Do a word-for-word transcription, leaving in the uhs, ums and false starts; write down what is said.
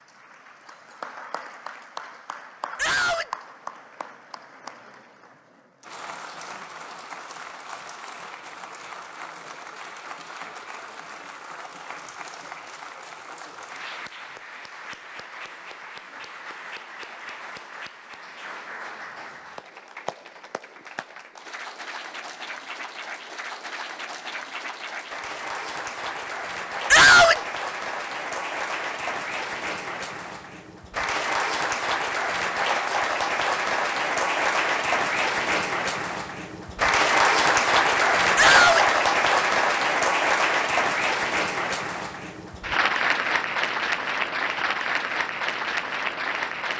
Out!